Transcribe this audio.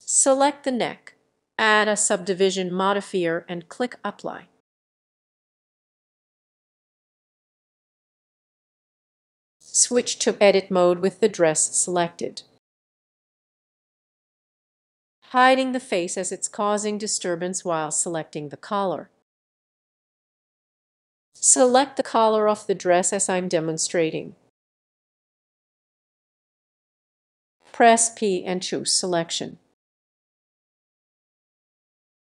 Select the neck, add a subdivision modifier and click Apply. Switch to edit mode with the dress selected. Hiding the face as it's causing disturbance while selecting the collar. Select the collar off the dress as I'm demonstrating. Press P and choose Selection.